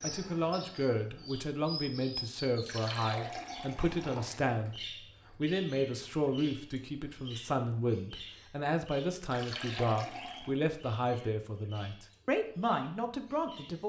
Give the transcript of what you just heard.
I took a large gourd, which had long been meant to serve for a hive, and put it on a stand. We then made a straw roof to keep it from the sun and wind, and as by this time it grew dark, we left the hive there for the night. Great mind not to grant the divorce.